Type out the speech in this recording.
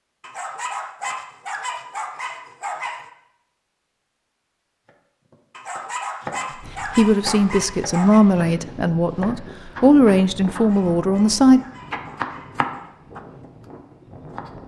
He would have seen biscuits and marmalade and whatnot, all arranged in formal order on the side.